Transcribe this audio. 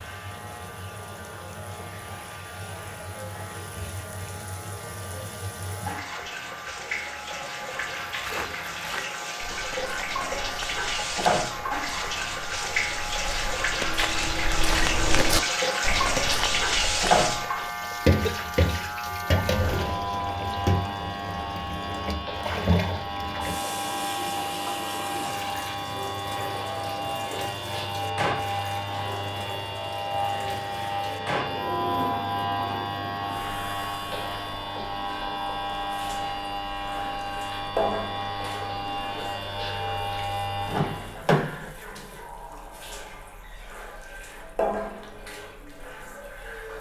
(no speech)